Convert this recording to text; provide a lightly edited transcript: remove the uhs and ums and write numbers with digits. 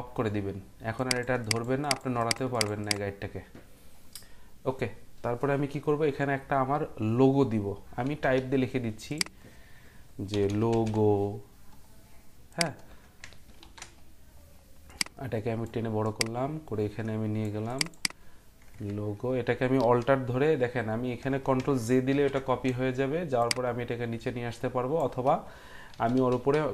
করে দিবেন। এখন আর এটা ধরবে না, আপনি নড়াতেও পারবেন না এই গাইডটাকে। ওকে, তারপরে আমি কি করব, এখানে একটা আমার লোগো দিব। আমি টাইপ দিয়ে লিখে দিচ্ছি যে লোগো, হ্যাঁ, এটাকে আমি টেনে বড় করলাম, করে এখানে আমি নিয়ে গেলাম লোগো। এটাকে আমি অল্টার ধরে দেখেন, আমি এখানে কন্ট্রোল জে দিলে এটা কপি হয়ে যাবে, যাওয়ার পরে আমি এটাকে নিচে নিয়ে আসতে পারবো, অথবা আমি ওর উপরে